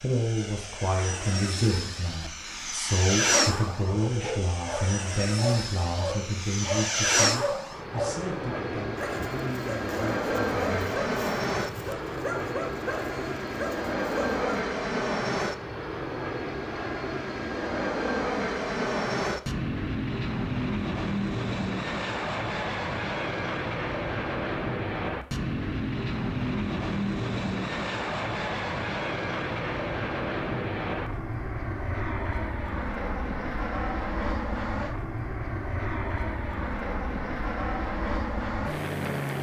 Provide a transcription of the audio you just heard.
All was quiet and reserved now, so with a boyish laugh and a bending glance at the dangerous pursuit, he said to the dog,